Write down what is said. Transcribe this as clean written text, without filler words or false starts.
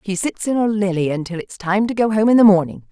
He sits in a lily until it's time to go home in the morning.